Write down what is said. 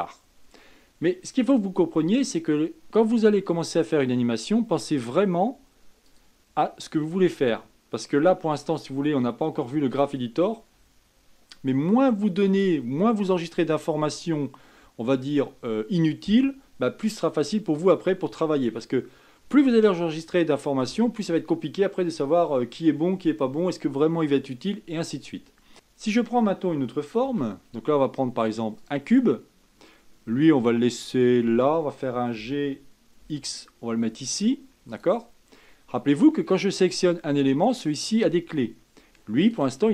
Mais ce qu'il faut que vous compreniez, c'est que quand vous allez commencer à faire une animation, pensez vraiment à ce que vous voulez faire. Parce que là, pour l'instant, si vous voulez, on n'a pas encore vu le Graph Editor. Mais moins vous enregistrez d'informations, on va dire, inutiles, plus ce sera facile pour vous après pour travailler. Parce que plus vous allez enregistrer d'informations, plus ça va être compliqué après de savoir qui est bon, qui n'est pas bon, est-ce que vraiment il va être utile, et ainsi de suite. Si je prends maintenant une autre forme, donc là on va prendre par exemple un cube. Lui, on va le laisser là, on va faire un GX, on va le mettre ici, d'accord? Rappelez-vous que quand je sélectionne un élément, celui-ci a des clés. Lui, pour l'instant,